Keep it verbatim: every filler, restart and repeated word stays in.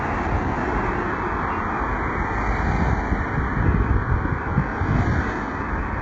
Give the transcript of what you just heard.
(no speech)